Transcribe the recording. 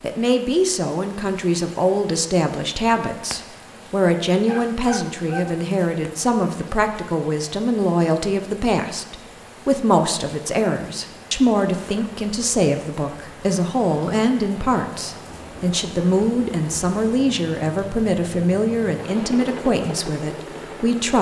It may be so in countries of old established habits, where a genuine peasantry have inherited some of the practical wisdom and loyalty of the past, with most of its errors. Much more to think and to say of the book, as a whole and in parts, and should the mood and summer leisure ever permit a familiar and intimate acquaintance with it, we trust